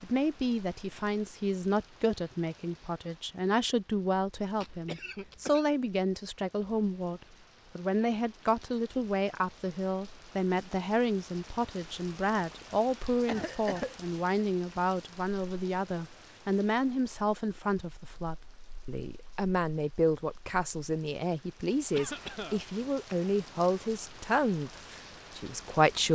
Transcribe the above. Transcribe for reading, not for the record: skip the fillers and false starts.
It may be that he finds he is not good at making pottage, and I should do well to help him." So they began to straggle homeward, but when they had got a little way up the hill, they met the herrings and pottage and bread all pouring forth and winding about one over the other, and the man himself in front of the flood. "A man may build what castles in the air he pleases, if he will only hold his tongue," she was quite sure.